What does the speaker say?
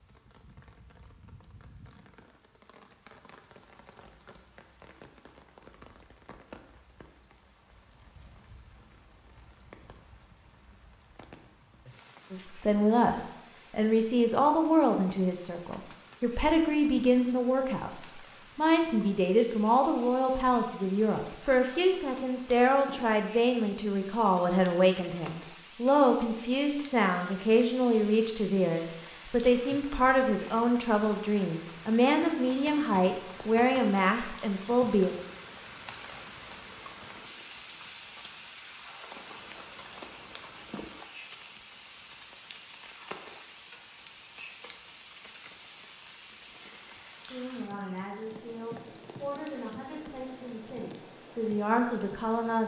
than with us, and receives all the world into his circle. Your pedigree begins in a workhouse. Mine can be dated from all the royal palaces of Europe. For a few seconds Darrell tried vainly to recall what had awakened him. Low, confused sounds occasionally reached his ears, but they seemed part of his own troubled dreams. A man of medium height, wearing a mask and full beard. Around an azure field, quartered in 100 places in the city, through the arms of the Colonnas